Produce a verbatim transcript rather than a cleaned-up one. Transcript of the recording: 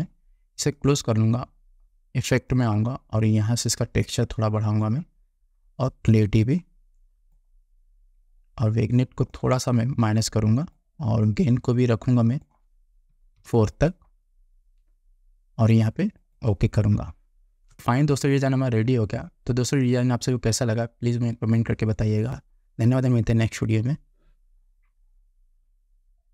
इसे क्लोज कर लूँगा, इफेक्ट में आऊँगा और यहाँ से इसका टेक्सचर थोड़ा बढ़ाऊँगा मैं और क्लैरिटी भी, और विग्नेट को थोड़ा सा मैं माइनस करूँगा और गेन को भी रखूँगा मैं फोर्थ तक और यहाँ पे ओके करूँगा। फाइन दोस्तों, डिज़ाइन हमारा रेडी हो गया। तो दोस्तों डिज़ाइन आपसे कैसा लगा प्लीज़ मैं कमेंट करके बताइएगा। धन्यवाद, मिलते हैं नेक्स्ट वीडियो में।